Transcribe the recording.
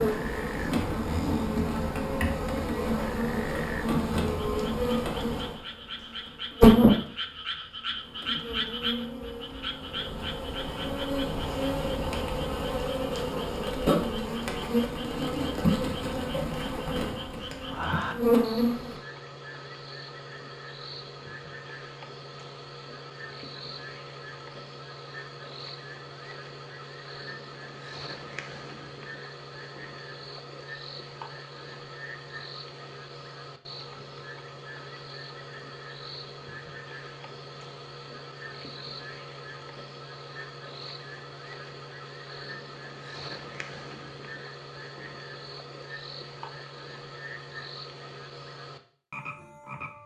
(no speech)